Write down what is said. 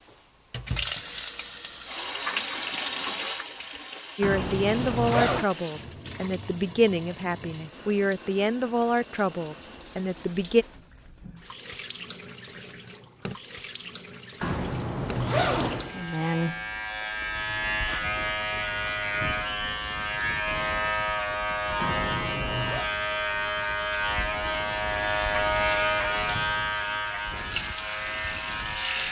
We are at the end of all our troubles, and at the beginning of happiness. We are at the end of all our troubles, and at the beginning. Amen.